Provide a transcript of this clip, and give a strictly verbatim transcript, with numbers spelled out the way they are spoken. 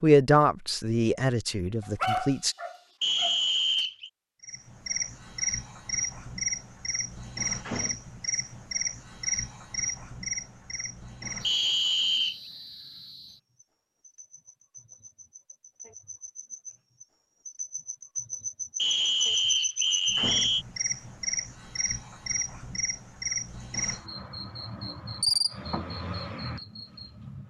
We adopt the attitude of the complete...